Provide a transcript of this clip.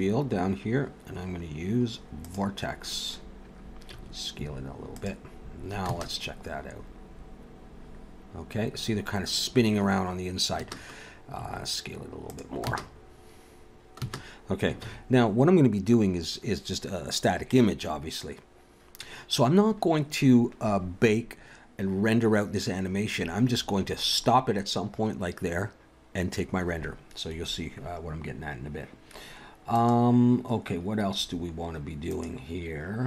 wheel down here, and I'm going to use Vortex. Scale it a little bit. Now let's check that out. Okay, see they're kind of spinning around on the inside. Scale it a little bit more. Okay, now what I'm going to be doing is just a static image, obviously. So I'm not going to bake and render out this animation. I'm just going to stop it at some point like there and take my render. So you'll see what I'm getting at in a bit. Okay, what else do we want to be doing here?